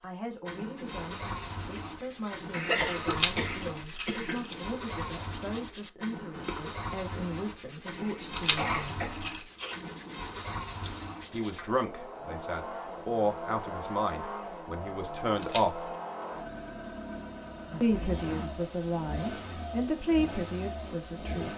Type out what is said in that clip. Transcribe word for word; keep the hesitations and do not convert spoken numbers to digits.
I had already begun to express my feelings towards a number of beings. It is not permitted to get so disinterested as in wisdom it ought to have been. He was drunk, they said, or out of his mind, when he was turned off. The plea Pythias was a lie, and the plea Pythias was the truth.